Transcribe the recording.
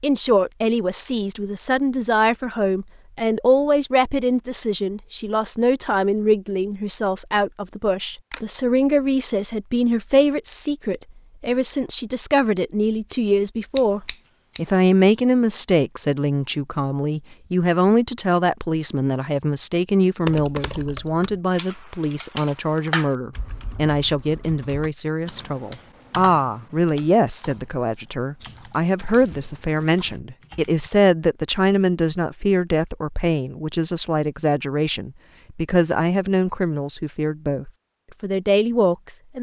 In short, Ellie was seized with a sudden desire for home, and always rapid in decision, she lost no time in wriggling herself out of the bush. The syringa recess had been her favourite secret ever since she discovered it nearly 2 years before. "If I am making a mistake," said Ling Chu calmly, "you have only to tell that policeman that I have mistaken you for Milburn, who is wanted by the police on a charge of murder, and I shall get into very serious trouble." "Ah, really, yes," said the coadjutor. "I have heard this affair mentioned. It is said that the Chinaman does not fear death or pain, which is a slight exaggeration, because I have known criminals who feared both." For their daily walks, and